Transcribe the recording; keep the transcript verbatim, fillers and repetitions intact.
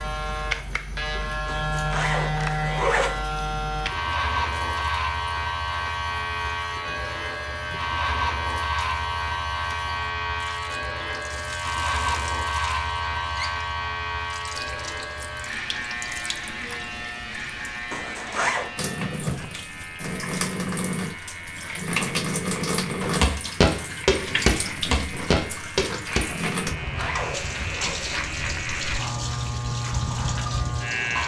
(no speech)